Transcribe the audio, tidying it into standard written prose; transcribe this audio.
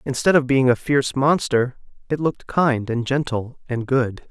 Instead of being a fierce monster, it looked kind and gentle and good.